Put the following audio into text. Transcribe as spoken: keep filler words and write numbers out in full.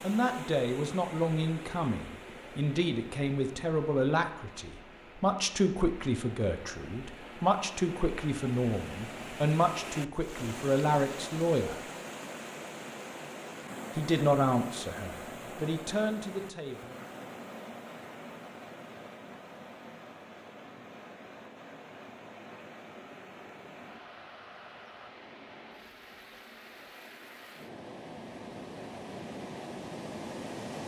And that day was not long in coming. Indeed, it came with terrible alacrity, much too quickly for Gertrude, much too quickly for Norman, and much too quickly for Alaric's lawyer. He did not answer her, but he turned to the table.